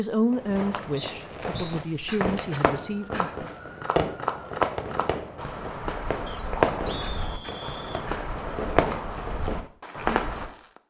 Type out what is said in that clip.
His own earnest wish, coupled with the assurance he had received,